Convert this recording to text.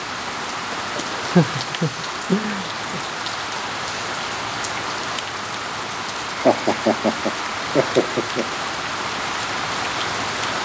(no speech)